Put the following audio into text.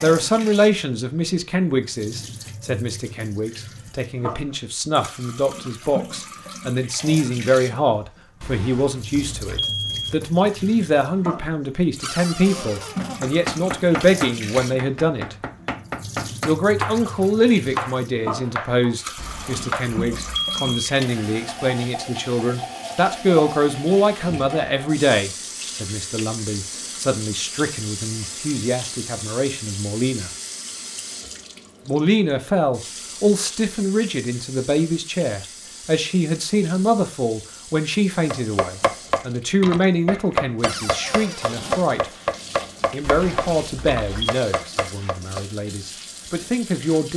"There are some relations of Mrs. Kenwigs's," said Mr. Kenwigs, taking a pinch of snuff from the doctor's box and then sneezing very hard, for he wasn't used to it, "that might leave their £100 apiece to 10 people, and yet not go begging when they had done it." "Your great-uncle Lillyvick, my dears," interposed Mr. Kenwigs, condescendingly explaining it to the children. "That girl grows more like her mother every day," said Mr. Lumbey, suddenly stricken with an enthusiastic admiration of Morlena. Morlena fell, all stiff and rigid, into the baby's chair, as she had seen her mother fall when she fainted away, and the 2 remaining little Kenwigses shrieked in affright. "It's very hard to bear, we know," said one of the married ladies, "but think of your